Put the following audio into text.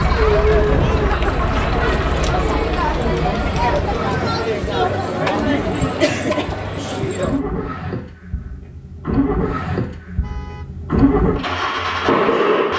(no speech)